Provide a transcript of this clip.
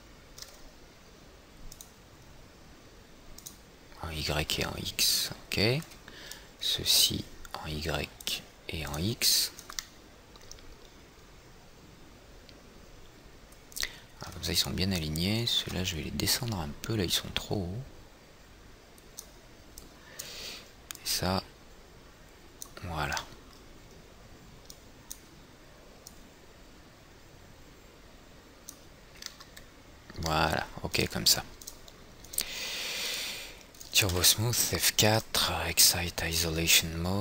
en Y et en X, ok. Ceci en Y et en X. Alors, comme ça ils sont bien alignés. Ceux-là je vais les descendre un peu, là ils sont trop hauts. Et ça, voilà. Voilà, ok, comme ça. Turbo Smooth, F4, Excite Isolation Mode.